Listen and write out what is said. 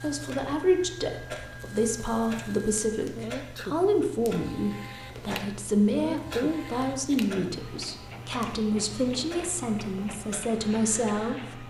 As for the average depth of this part of the Pacific, I'll inform you that it's a mere 4,000 meters. Captain was finishing his sentence. I said to myself,